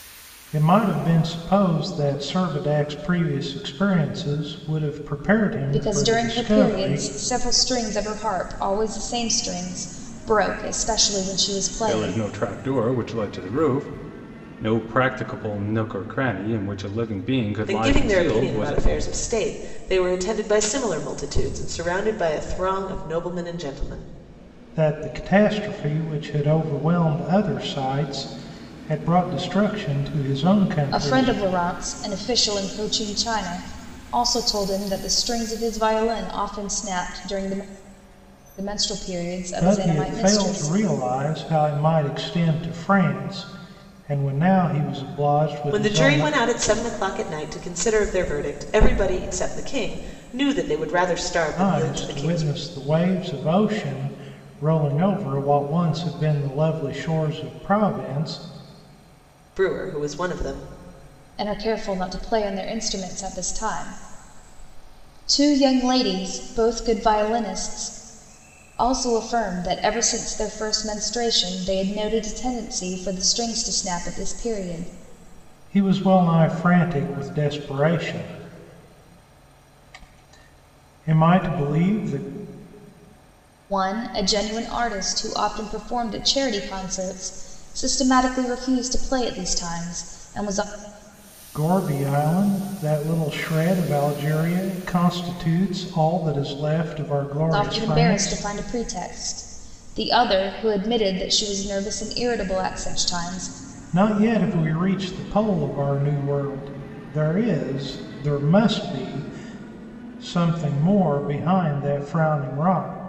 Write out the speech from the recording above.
It might have been supposed that Servadac's previous experiences would have prepared him because during her periods, several strings of her harp, always the same strings, broke, especially when she was playing. There was no trapdoor which led to the roof, no practicable nook or cranny in which a living being could lie concealed. In giving their opinion about affairs of state, they were attended by similar multitudes and surrounded by a throng of noblemen and gentlemen. That the catastrophe which had overwhelmed other sites had brought destruction to his own country. A friend of Laurent's, an official in Cochin China, also told him that the strings of his violin often snapped during the menstrual periods of his Annamite mistress. But he had failed to realize how it might extend to France, and when now he was obliged with... When the jury went out at 7 o'clock at night to consider of their verdict, everybody except the king knew that they would rather starve than yield to the king's... witness the waves of ocean rolling over what once had been the lovely shores of Provence. Brewer, who was one of them, and are careful not to play on their instruments at this time. 2 young ladies, both good violinists, also affirmed that ever since their first menstruation they had noted a tendency for the strings to snap at this period. He was well nigh frantic with desperation. Am I to believe that... One, a genuine artist who often performed at charity concerts, systematically refused to play at these times, and was Gourbi Island, that little shred of Algeria, constitutes all that is left of our glorious France. Often embarrassed to find a pretext. The other, who admitted that she was nervous and irritable at such times. Not yet have we reached the pole of our new world. There must be, something more behind that frowning rock.